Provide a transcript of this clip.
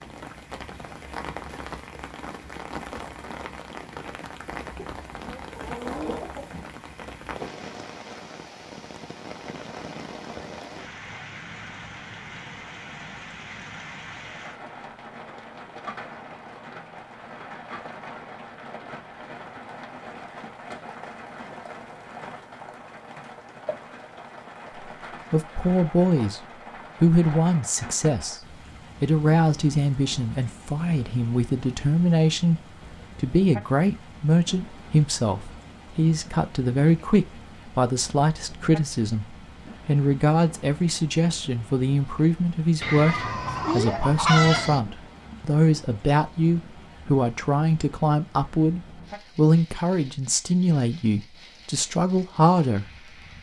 Of poor boys who had won success. It aroused his ambition and fired him with a determination to be a great merchant himself. He is cut to the very quick by the slightest criticism and regards every suggestion for the improvement of his work as a personal affront. Those about you who are trying to climb upward will encourage and stimulate you to struggle harder